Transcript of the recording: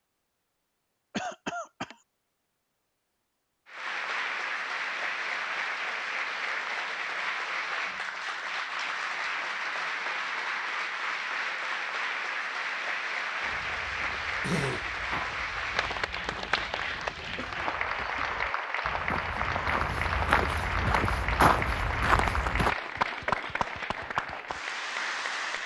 (no speech)